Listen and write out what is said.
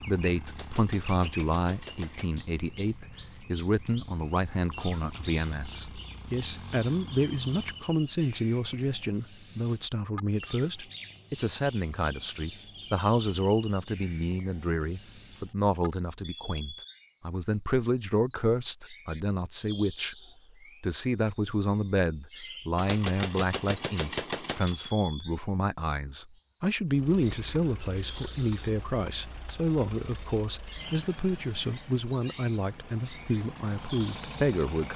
The date 25 July 1888 is written on the right-hand corner of the MS. Yes, Adam, there is much common sense in your suggestion, though it startled me at first. It's a saddening kind of street. The houses are old enough to be mean and dreary, but not old enough to be quaint. I was then privileged or cursed, I dare not say which, to see that which was on the bed, lying there black like ink, transformed before my eyes. I should be willing to sell the place for any fair price, so long, of course, as the purchaser was one I liked and whom I approved. Beggar would